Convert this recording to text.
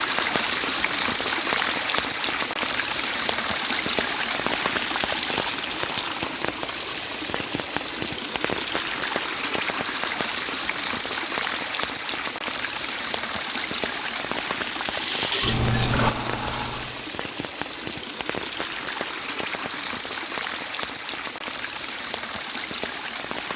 (no speech)